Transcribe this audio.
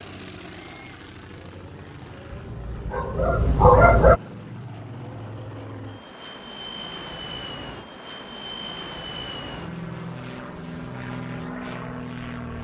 (no speech)